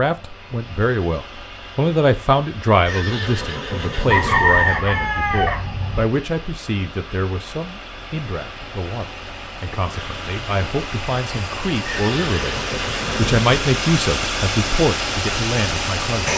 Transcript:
Craft went very well, only that I found it drive a little distant from the place where I had landed before, by which I perceived that there was some indraft of the water, and consequently I hoped to find some creek or river there, which I might make use of as we ported to get to land with my cargo.